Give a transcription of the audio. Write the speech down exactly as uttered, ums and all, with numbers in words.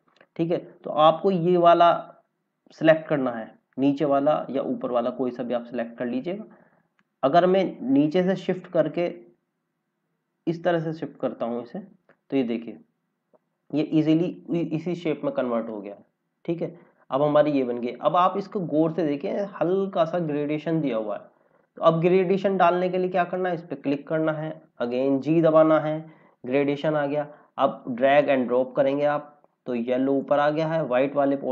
ठीक है। तो आपको ये वाला सिलेक्ट करना है, नीचे वाला या ऊपर वाला, कोई सा भी आप सिलेक्ट कर लीजिएगा। अगर मैं नीचे से शिफ्ट करके इस तरह से शिफ्ट करता हूं इसे, तो ये देखिए ये इजीली इसी शेप में कन्वर्ट हो गया। ठीक है, अब हमारी ये बन गई। अब आप इसको गौर से देखिए, हल्का सा ग्रेडेशन दिया हुआ है। तो अब ग्रेडेशन डालने के लिए क्या करना है, इस पर क्लिक करना है, अगेन जी दबाना है, ग्रेडेशन आ गया। अब ड्रैग एंड ड्रॉप करेंगे आप, तो येलो ऊपर आ गया है, व्हाइट वाले